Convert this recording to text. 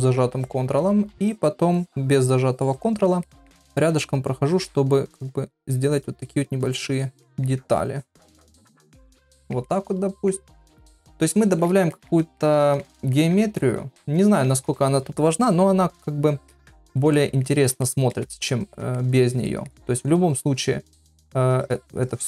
зажатым контролом, и потом без зажатого контрола рядышком прохожу, чтобы как бы сделать вот такие вот небольшие детали. Вот так вот, допустим. То есть мы добавляем какую-то геометрию. Не знаю, насколько она тут важна, но она как бы более интересно смотрится, чем без нее. То есть в любом случае это